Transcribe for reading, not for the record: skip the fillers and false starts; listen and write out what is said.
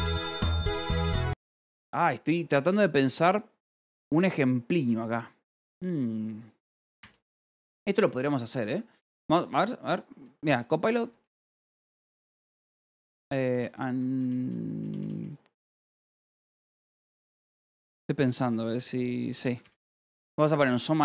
Estoy tratando de pensar un ejempliño acá. Esto lo podríamos hacer, ¿eh? Vamos, a ver. Mira, Copilot. Estoy pensando, a ver si... Sí. Vamos a poner un soma